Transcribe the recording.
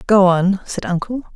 Go on, said Uncle.